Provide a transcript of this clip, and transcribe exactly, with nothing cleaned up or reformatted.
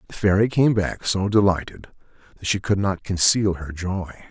The fairy came back so delighted that she could not conceal her joy.